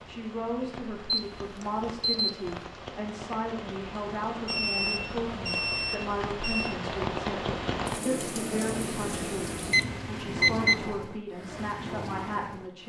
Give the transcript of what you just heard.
She rose to her feet with modest dignity and silently held out her hand and told me that my repentance was accepted. This was the very touch of and she started to her feet and snatched up my hat from the chair.